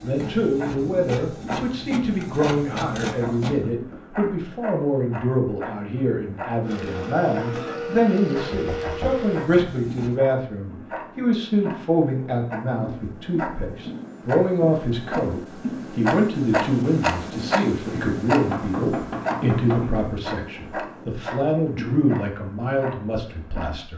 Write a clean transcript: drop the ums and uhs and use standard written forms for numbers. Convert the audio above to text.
Then, too, the weather, which seemed to be growing hotter every minute, would be far more endurable out here in Abingdon Lounge than in the city. Shuffling briskly to the bathroom, he was soon foaming at the mouth with toothpaste. Throwing off his coat, he went to the two windows to see if they could really be opened into the proper section. The flannel drew like a mild mustard plaster.